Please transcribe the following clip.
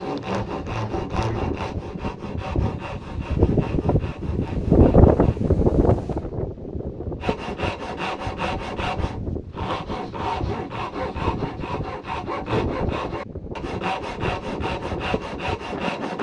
(no speech)